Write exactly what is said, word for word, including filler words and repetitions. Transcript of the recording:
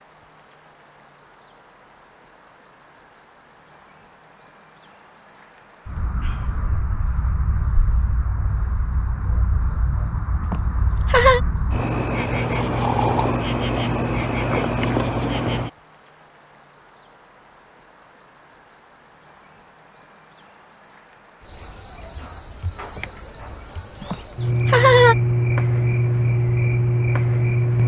(no speech)